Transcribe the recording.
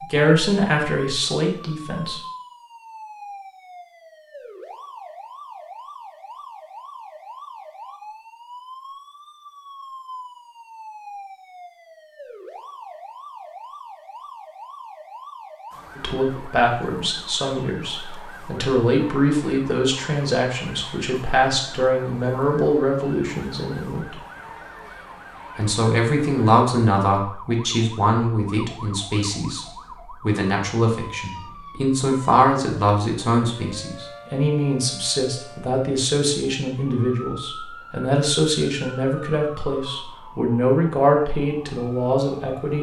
Garrison after a slight defense. To look backwards some years, and to relate briefly those transactions which had passed during the memorable revolutions in England. And so everything loves another which is one with it in species, with a natural affection, in so far as it loves its own species. Any means subsist without the association of individuals, and that association never could have place were no regard paid to the laws of equity